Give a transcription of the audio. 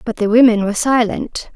But the women were silent.